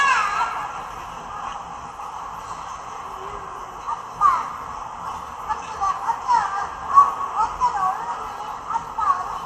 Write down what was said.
(no speech)